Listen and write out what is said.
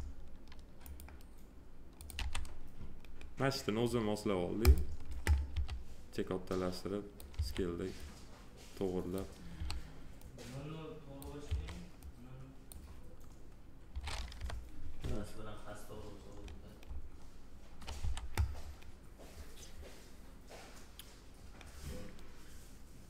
Mashitini o'zim moslab oldik. Chekottalashtirib, skeldik, to'g'rilab.